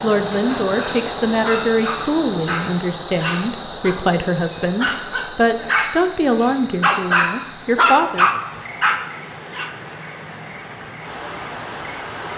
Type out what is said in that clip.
"Lord Lindor takes the matter very coolly, understand," replied her husband. "But don't be alarmed, dear Julia. Your father..."